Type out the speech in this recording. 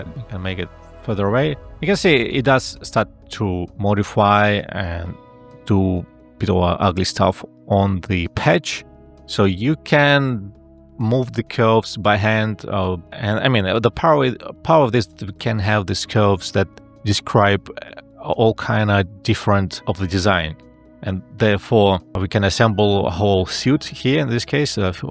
You can make it further away. You can see it does start to modify and do a bit of ugly stuff on the patch. So you can move the curves by hand, and I mean the power of this, we can have these curves that describe all kind of different of the design, and therefore we can assemble a whole suit here in this case,